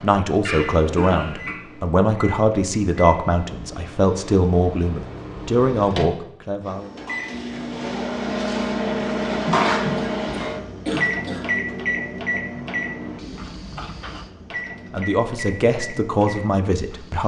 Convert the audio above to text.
Night also closed around, and when I could hardly see the dark mountains, I felt still more gloomy. During our walk, Clerval... and the officer guessed the cause of my visit.